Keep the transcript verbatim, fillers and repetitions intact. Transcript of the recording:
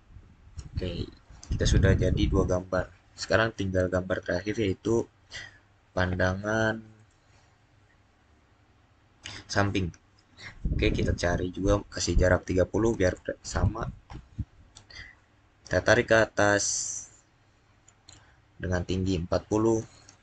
Oke, kita sudah jadi dua gambar. Sekarang tinggal gambar terakhir, yaitu pandangan samping. Oke, kita cari juga, kasih jarak tiga puluh biar sama. Kita tarik ke atas dengan tinggi empat puluh.